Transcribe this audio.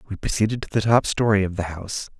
We proceeded to the top story of the house,